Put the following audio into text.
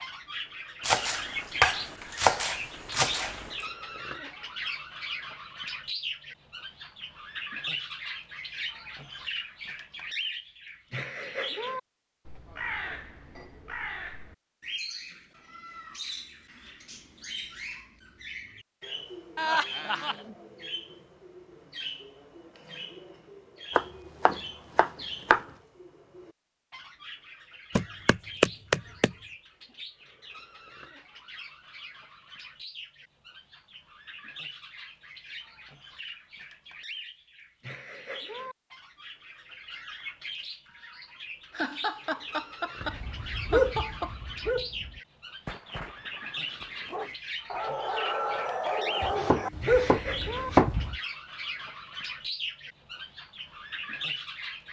(no speech)